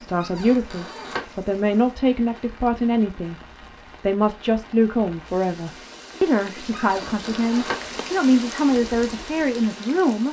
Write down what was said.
Stars are beautiful, but they may not take an active part in anything. They must just look on forever. Peter, she cried, comforting him, you don't mean to tell me that there is a fairy in this room?